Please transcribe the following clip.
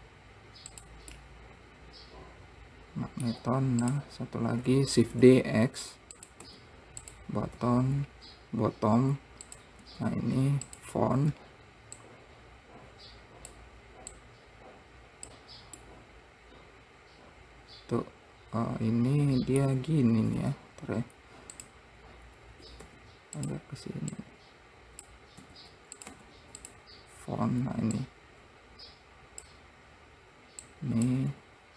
magneton. Nah, satu lagi shift D X, button, bottom. Nah, ini font. Tuh, ini dia gini nih ya, agak ke sini. Font, nah ini